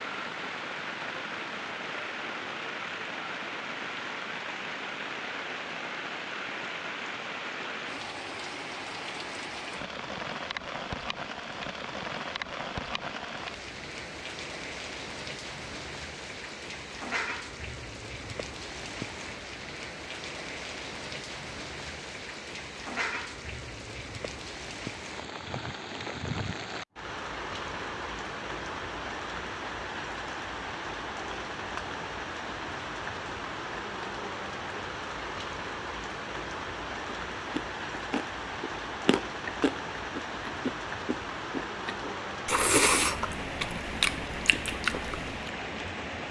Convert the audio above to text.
(no speech)